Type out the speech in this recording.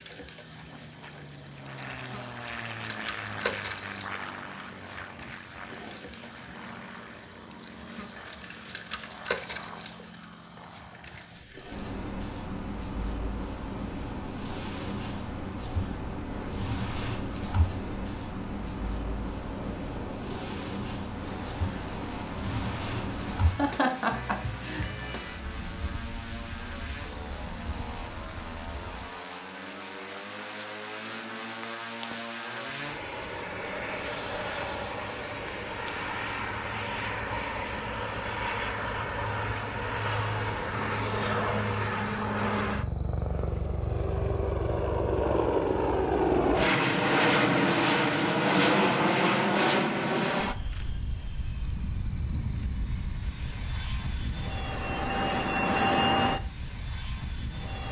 (no speech)